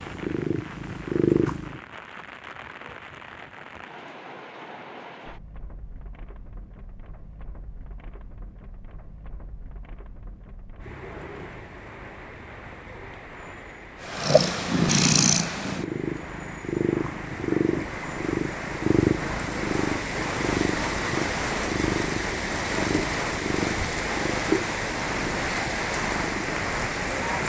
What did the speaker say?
(no speech)